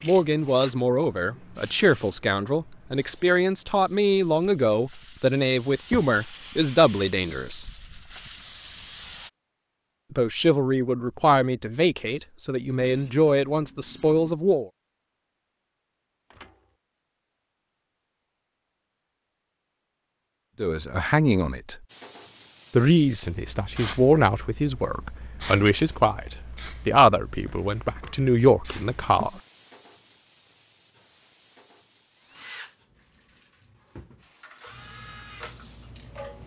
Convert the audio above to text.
Morgan was, moreover, a cheerful scoundrel, and experience taught me long ago that a knave with humor is doubly dangerous. Both chivalry would require me to vacate, so that you may enjoy at once the spoils of war. Doers are hanging on it. The reason is that he's worn out with his work and wishes quiet. The other people went back to New York in the car.